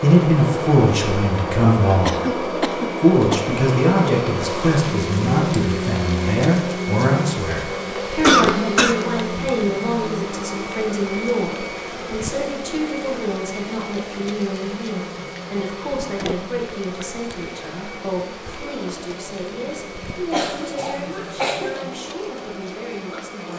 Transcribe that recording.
It had been a foolish plan to come at all. Foolish because the object of his quest was not to be found there or elsewhere. Caroline had been in great pain a long visit to some friends in New York, and so the two little girls had not met Fiorina in here, and of course they had a great deal to say to each other. Oh, please do say yes. Yes, thank you very much, and I'm sure it will be very nice to have